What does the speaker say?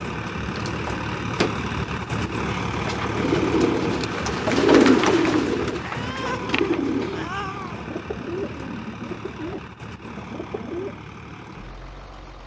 (no speech)